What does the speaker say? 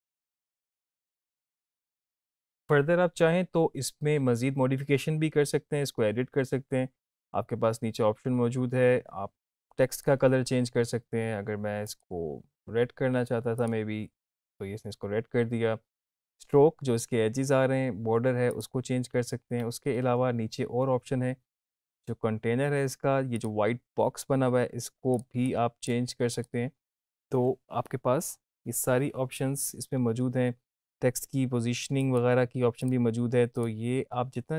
Further आप चाहें तो इसमें मज़ीद मॉडिफिकेशन भी कर सकते हैं, इसको एडिट कर सकते हैं। आपके पास नीचे ऑप्शन मौजूद है, आप टेक्स्ट का कलर चेंज कर सकते हैं। अगर मैं इसको रेड करना चाहता था मे बी, तो इसने इसको रेड कर दिया। स्ट्रोक जो इसके एजेस आ रहे हैं, बॉर्डर है, उसको चेंज कर सकते हैं। उसके अलावा नीचे और ऑप्शन है, जो कंटेनर है इसका, ये जो वाइट बॉक्स बना हुआ है, इसको भी आप चेंज कर सकते हैं। तो आपके पास ये सारी ऑप्शंस इसमें मौजूद हैं। टेक्स्ट की पोजीशनिंग वगैरह की ऑप्शन भी मौजूद है। तो ये आप जितना